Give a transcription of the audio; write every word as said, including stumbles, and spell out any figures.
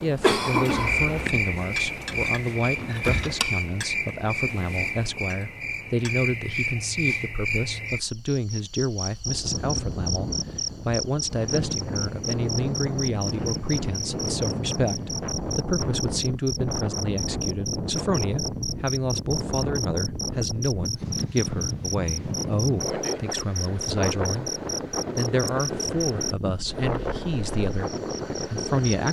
If when those infernal finger marks were on the white and breathless countenance of Alfred Lamel, Esquire, they denoted that he conceived the purpose of subduing his dear wife, Missus Alfred Lamel, by at once divesting her of any lingering reality or pretense of self-respect. The purpose would seem to have been presently executed. Sophronia, having lost both father and mother, has no one to give her away. Oh, thinks Remlo with his eyes rolling. Then there are four of us, and he's the other. Sophronia